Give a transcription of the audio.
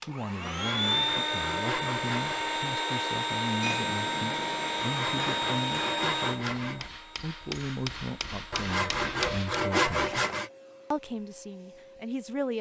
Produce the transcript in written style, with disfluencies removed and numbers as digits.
He wanted to warn those who are rushing to me, cast yourself on your knees at my feet, lean to the throne, beg willingly, and pour emotional upbringing and spiritual. All came to see me, and he's really